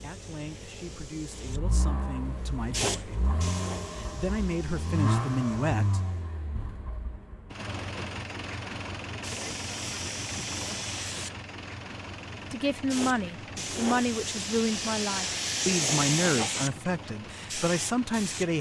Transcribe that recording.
At length, she produced a little something to my joy. Then I made her finish the minuet. To give him the money which has ruined my life. Leaves my nerves unaffected, but I sometimes get a